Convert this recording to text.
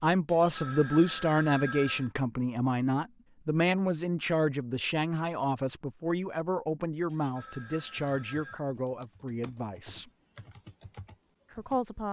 I'm boss of the Blue Star Navigation Company, am I not? The man was in charge of the Shanghai office before you ever opened your mouth to discharge your cargo of free advice. Her calls upon